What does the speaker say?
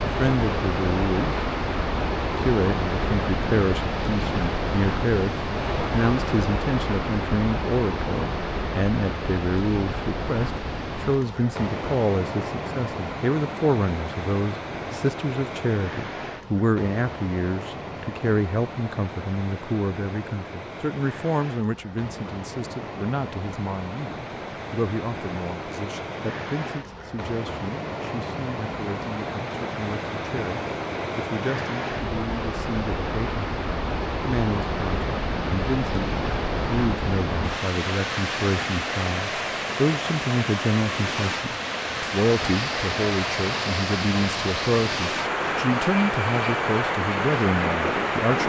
friendly to the rules, curate of the country parish of Clichy, near Paris, announced his intention of entering oratory, and, at de Bérulles's request, chose Vincent de Paul as his successor. They were the forerunners of those Sisters of Charity who were in after years to carry help and comfort among the poor of every country. Certain reforms on which Vincent insisted were not to his mind either, although he offered no opposition. At Vincent's suggestion she soon afterwards undertook certain works of charity, which were destined to be the seed of a great enterprise. The man was conscious, and Vincent, moved no doubt by the direct inspiration of God, urged him to make a general confession. His loyalty to Holy Church and his obedience to authority should determine to have recourse to his brother-in-law, the Archbishop